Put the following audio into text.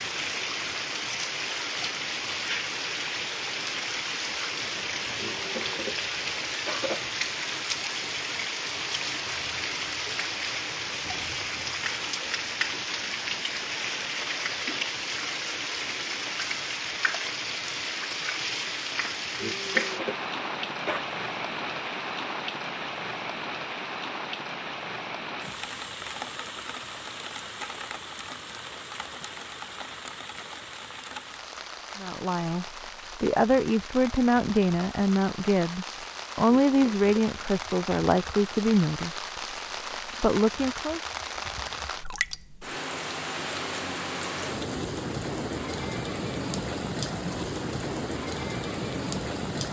Mount Lyell, the other eastward to Mount Dana and Mount Gibbs. Only these radiant crystals are likely to be noticed. But looking close,